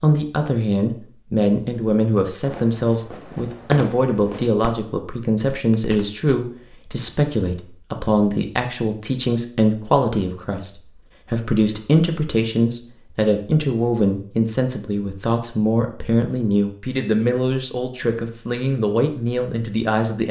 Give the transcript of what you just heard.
On the other hand, men and women who have set themselves, with unavoidable theological preconceptions it is true, to speculate upon the actual teachings and quality of Christ, have produced interpretations that have interwoven insensibly with thoughts more apparently new, repeated the miller's old trick of flinging the white meal into the eyes of the